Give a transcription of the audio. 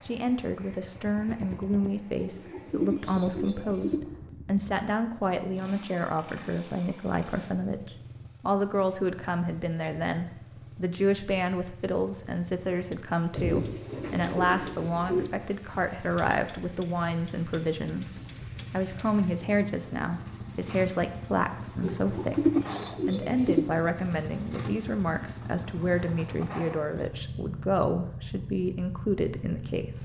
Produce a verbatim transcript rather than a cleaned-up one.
She entered with a stern and gloomy face that looked almost composed, and sat down quietly on the chair offered her by Nikolai Parfenovitch. All the girls who had come had been there then. The Jewish band with fiddles and zithers had come too, and at last the long-expected cart had arrived with the wines and provisions. I was combing his hair just now, his hair's like flax and so thick, and ended by recommending that these remarks as to where Dmitri Fyodorovitch would go should be included in the case.